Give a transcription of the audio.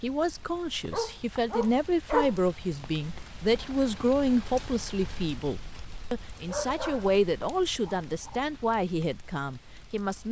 He was conscious, he felt in every fibre of his being, that he was growing hopelessly feeble. In such a way that all should understand why he had come, he must